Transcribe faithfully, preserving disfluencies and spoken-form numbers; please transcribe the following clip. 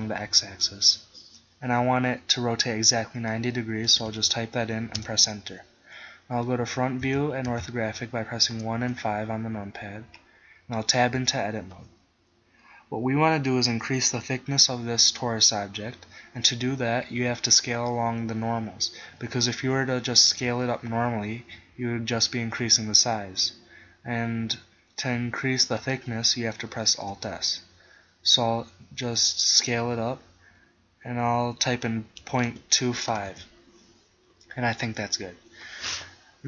the x-axis. And I want it to rotate exactly ninety degrees, so I'll just type that in and press enter. I'll go to front view and orthographic by pressing one and five on the numpad, and I'll tab into edit mode. What we want to do is increase the thickness of this torus object, and to do that you have to scale along the normals, because if you were to just scale it up normally you would just be increasing the size. And to increase the thickness you have to press alt S. So I'll just scale it up and I'll type in zero point two five, and I think that's good.